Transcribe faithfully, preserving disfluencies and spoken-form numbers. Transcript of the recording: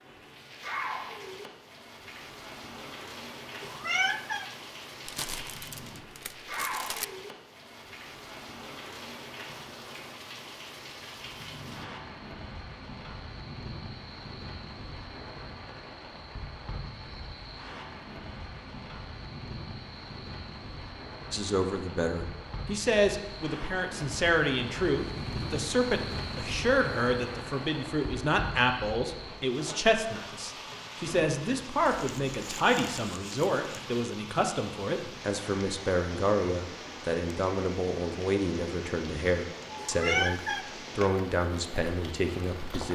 Is over, the better. He says, with apparent sincerity and truth, that the serpent assured her that the forbidden fruit was not apples, it was chestnuts. She says this park would make a tidy summer resort if there was any custom for it. As for Miss Berengaria, that indomitable old lady never turned a hair, said at length, throwing down his pen and taking up a position